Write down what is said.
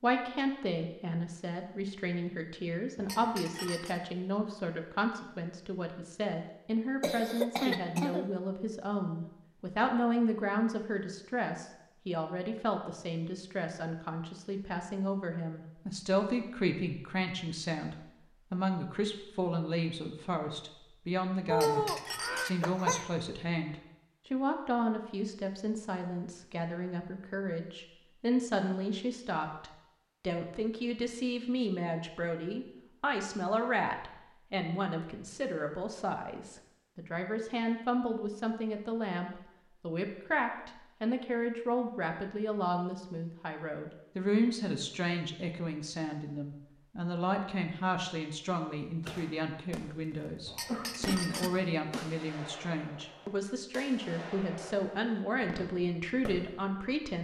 "Why can't they?" Anna said, restraining her tears and obviously attaching no sort of consequence to what he said. In her presence he had no will of his own. Without knowing the grounds of her distress, he already felt the same distress unconsciously passing over him. A stealthy, creeping, crunching sound among the crisp fallen leaves of the forest beyond the garden seemed almost close at hand. She walked on a few steps in silence, gathering up her courage. Then suddenly she stopped. "Don't think you deceive me, Madge Brodie. I smell a rat, and one of considerable size." The driver's hand fumbled with something at the lamp, the whip cracked, and the carriage rolled rapidly along the smooth high road. The rooms had a strange echoing sound in them, and the light came harshly and strongly in through the uncurtained windows, seeming already unfamiliar and strange. It was the stranger who had so unwarrantably intruded on pretense